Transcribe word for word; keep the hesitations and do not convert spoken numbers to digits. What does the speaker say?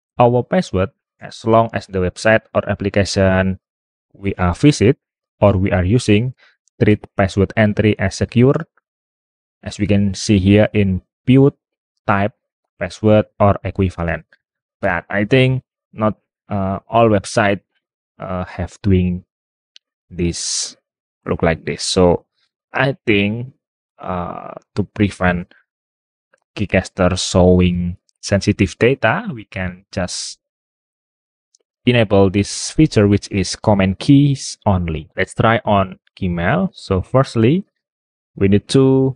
our password as long as the website or application we are visit or we are using treat password entry as secure, as we can see here in Pute, type, password, or equivalent. But I think not uh, all websites uh, have doing this, look like this. So I think uh, to prevent Keycaster showing sensitive data, we can just enable this feature, which is command keys only. Let's try on Gmail. So firstly, we need to